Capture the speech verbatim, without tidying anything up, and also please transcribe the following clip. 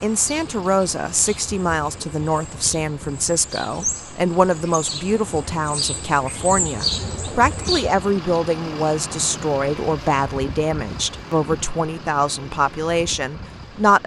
In Santa Rosa, sixty miles to the north of San Francisco, and one of the most beautiful towns of California, practically every building was destroyed or badly damaged. Over twenty thousand population, not